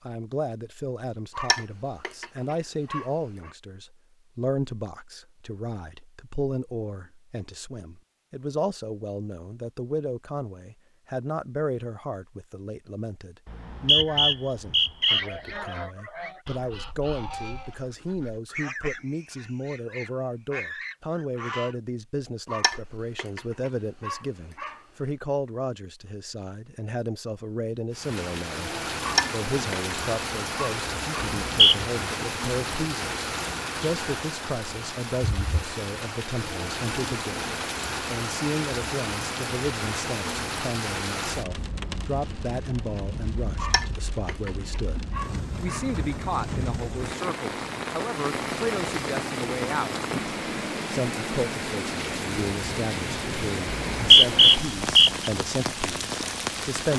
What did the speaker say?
I am glad that Phil Adams taught me to box, and I say to all youngsters, learn to box, to ride, to pull an oar, and to swim. It was also well known that the widow Conway had not buried her heart with the late lamented. No, I wasn't, interrupted Conway, but I was going to because he knows who put Meeks's mortar over our door. Conway regarded these businesslike preparations with evident misgiving, for he called Rogers to his side and had himself arrayed in a similar manner. Though his hair was cropped so close, he couldn't take hold of it with a pair of tweezers. Just at this crisis, a dozen or so of the Templars entered the gate, and seeing at a glance the belligerent stance of Conway and myself, dropped bat and ball and rushed to the spot where we stood. We seemed to be caught in a hopeless circle. However, Plato suggested a way out. Some occult association being established between a centipede and a centipede, suspended